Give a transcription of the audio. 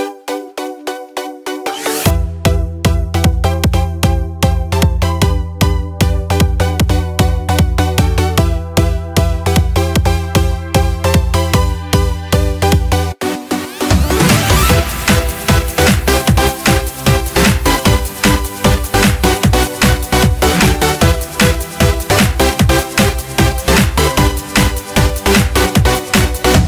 (no speech)